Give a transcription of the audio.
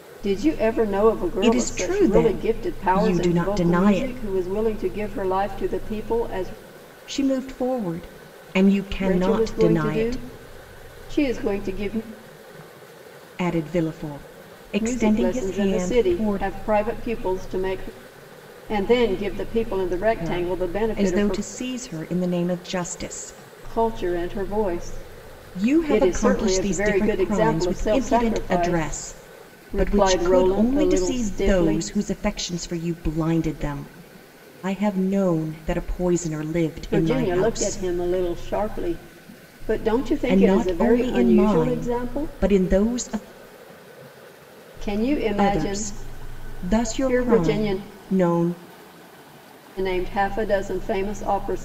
Did you ever know of a girl with such really gifted powers and vocal music who was willing to give her life to the people as she moved forward, and you cannot deny it. She is going to give, added Villefort, extending his hand in the city, have private pupils to make her, and then give the people in the rectangle the benefit as though to seize her in the name of justice, culture, and her voice. You have accomplished these different crimes with impudent address, but which could only deceive those whose affections for you blinded them. I have known that a poisoner lived in my house. Virginia looked at him a little sharply. But don't you think it is a very unusual example? But in those of can you imagine others. Thus your crime, Virginian, known, named half a dozen famous opera